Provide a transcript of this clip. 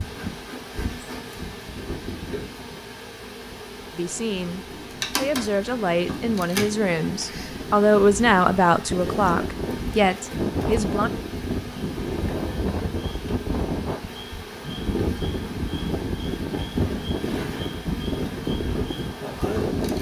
Be seen. They observed a light in one of his rooms, although it was now about 2 o'clock. Yet, his blunt...